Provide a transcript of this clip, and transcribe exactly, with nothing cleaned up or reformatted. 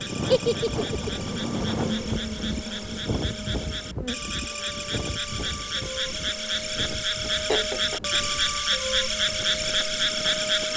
(no speech)